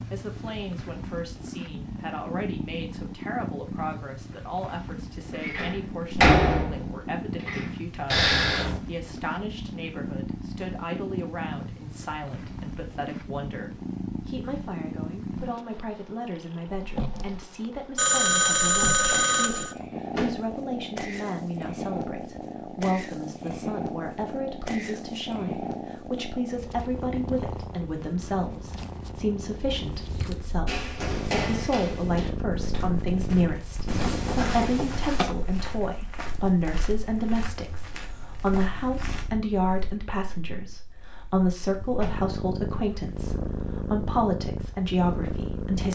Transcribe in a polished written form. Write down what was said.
as the flames when first seen had already made so terrible a progress that all efforts to save any portion of the building were evidently futile, the astonished neighborhood stood idly around in silent and pathetic wonder. "Keep my fire going, put all my private letters in my bedroom, and see that Miss Collins has her lunch, easy, whose revelation to man we now celebrate. Welcome is the sun wherever it pleases to shine, which pleases everybody with it and with themselves, seems sufficient to itself. Let the soul alight first on things nearest, on every utensil and toy, on nurses and domestics, on the house and yard and passengers, on the circle of household acquaintance, on politics and geography and history.